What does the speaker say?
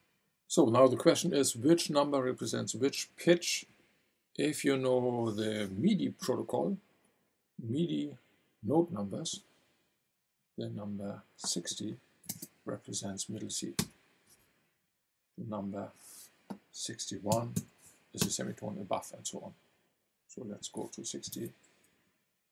So now the question is, which number represents which pitch? If you know the MIDI protocol, MIDI note numbers, the number 60 represents middle C. The number 61 is a semitone above, and so on. So let's go to 60.